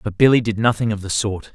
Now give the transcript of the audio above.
But Billy did nothing of the sort.